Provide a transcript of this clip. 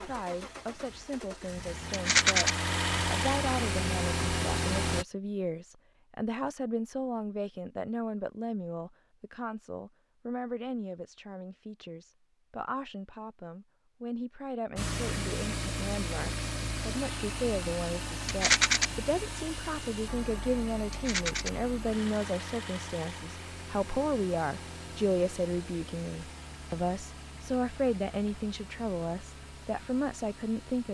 pride of such simple things as stone steps had died out of the Hamilton stock in the course of years, and the house had been so long vacant that no one but Lemuel, the consul, remembered any of its charming features. But Ossian Popham, when he pried up and straightened the ancient landmarks, had much to say of the wonderful steps. It doesn't seem proper to think of giving entertainments when everybody knows our circumstances, how poor we are, Julia said rebukingly. Of us, so afraid that anything should trouble us, that for months I couldn't think of